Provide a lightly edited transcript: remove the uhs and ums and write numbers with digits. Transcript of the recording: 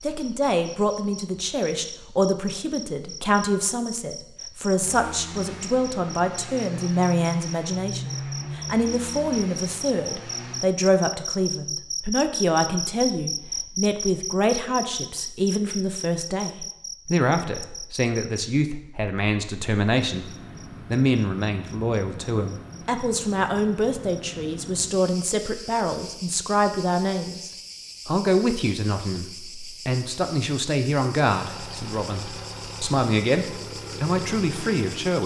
Second day brought them into the cherished, or the prohibited, county of Somerset, for as such was it dwelt on by turns in Marianne's imagination, and in the forenoon of the third they drove up to Cleveland. Pinocchio, I can tell you, met with great hardships even from the first day. Thereafter, seeing that this youth had a man's determination, the men remained loyal to him. Apples from our own birthday trees were stored in separate barrels, inscribed with our names. I'll go with you to Nottingham, and Stuteley shall stay here on guard, said Robin, smiling again. Am I truly free of Sherwood?